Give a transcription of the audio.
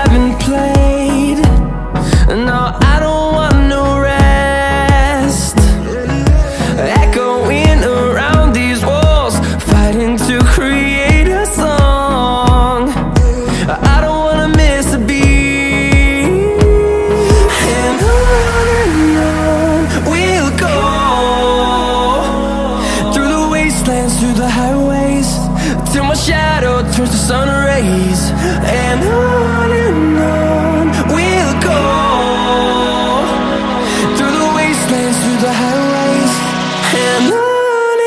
haven't played. No, I don't want no rest. Echoing around these walls, fighting to create a song. I don't wanna miss a beat. And on we'll go, through the wastelands, through the highways, till my shadow turns to sun rays. And on we'll go, through the wastelands, through the highways, and on.